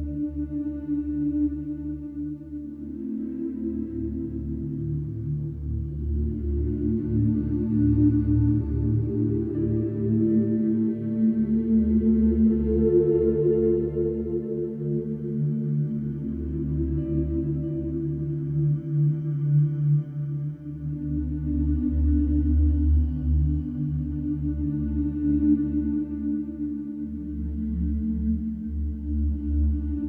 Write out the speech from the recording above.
(no speech)